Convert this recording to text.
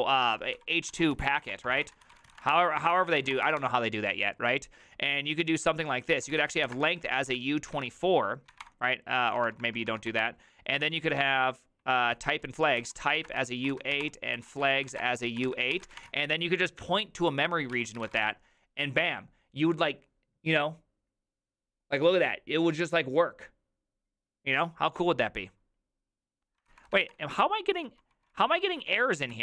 H2 packet, right? However they do, I don't know how they do that yet, right? And you could do something like this. You could actually have length as a U24, right? Or maybe you don't do that. And then you could have type and flags, type as a U8 and flags as a U8. And then you could just point to a memory region with that, and bam, you would like, you know, like look at that. It would just like work. You know, how cool would that be? Wait, how am I getting errors in here?